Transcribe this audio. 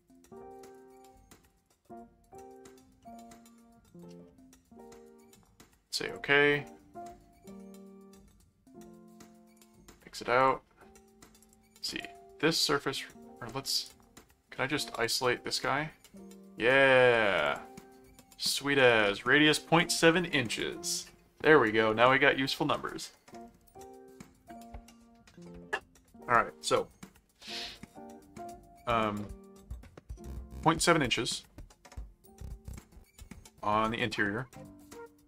Say okay. Exit out. Let's see, this surface, or can I just isolate this guy? Yeah. Sweet as. Radius 0.7 inches. There we go. Now we got useful numbers. Alright, so 0.7 inches on the interior.